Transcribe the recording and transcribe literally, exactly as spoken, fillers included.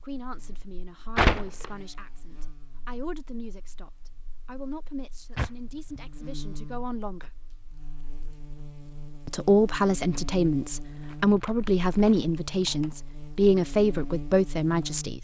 Queen answered for me in a high-voiced Spanish accent. I ordered the music stopped. I will not permit such an indecent exhibition to go on longer. To all palace entertainments, and will probably have many invitations, being a favourite with both their majesties.